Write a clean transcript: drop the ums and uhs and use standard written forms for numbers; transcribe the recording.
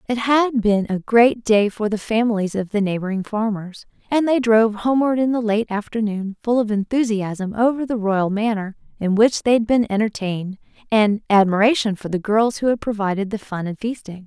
It had been a great day for the families of the neighboring farmers, and they drove homeward in the late afternoon full of enthusiasm over the royal manner in which they'd been entertained, and admiration for the girls who had provided the fun and feasting.